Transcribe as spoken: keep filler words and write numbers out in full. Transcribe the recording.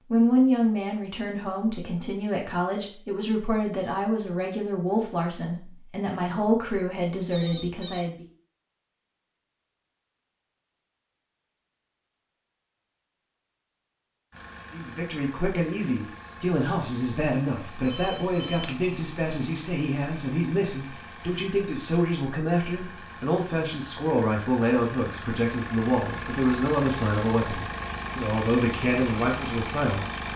When one young man returned home to continue at college, it was reported that I was a regular Wolf Larsen and that my whole crew had deserted because I had been Victory quick and easy. Dealing hosses is bad enough, but if that boy has got the big dispatches you say he has, and he's missing, don't you think that soldiers will come after him? An old-fashioned squirrel rifle lay on hooks projecting from the wall, but there was no other sign of a weapon. Although the cannon and rifles were silent,